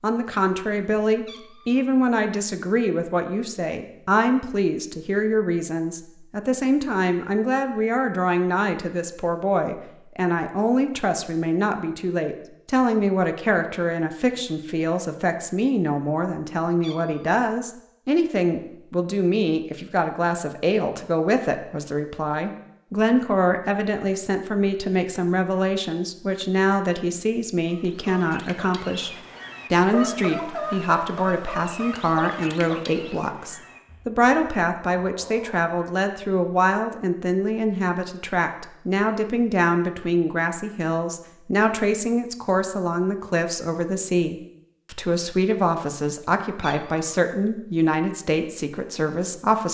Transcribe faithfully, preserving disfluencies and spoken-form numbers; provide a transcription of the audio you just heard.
On the contrary, Billy, even when I disagree with what you say, I'm pleased to hear your reasons. At the same time, I'm glad we are drawing nigh to this poor boy, and I only trust we may not be too late. Telling me what a character in a fiction feels affects me no more than telling me what he does. Anything will do me if you've got a glass of ale to go with it, was the reply. Glencore evidently sent for me to make some revelations, which now that he sees me, he cannot accomplish. Down in the street, he hopped aboard a passing car and rode eight blocks. The bridle path by which they traveled led through a wild and thinly inhabited tract, now dipping down between grassy hills, now tracing its course along the cliffs over the sea, to a suite of offices occupied by certain United States Secret Service officers.